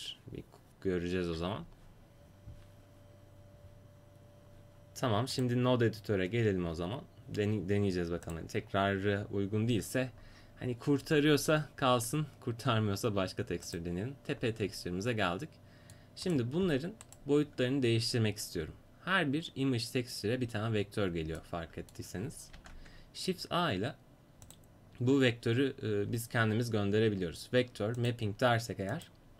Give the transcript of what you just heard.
Bir göreceğiz o zaman. Tamam, şimdi Node editöre gelelim o zaman. Deneyeceğiz bakalım. Hani tekrarı uygun değilse, hani kurtarıyorsa kalsın, kurtarmıyorsa başka tekstür deneyelim. Tepe tekstürümüze geldik. Şimdi bunların boyutlarını değiştirmek istiyorum. Her bir image tekstüre bir tane vektör geliyor, fark ettiyseniz. Shift A ile bu vektörü biz kendimiz gönderebiliyoruz. Vektör mapping dersek eğer